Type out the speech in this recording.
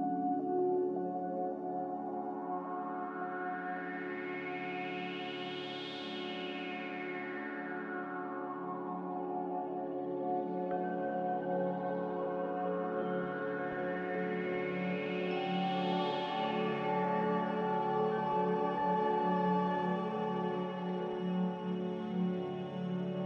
(no speech)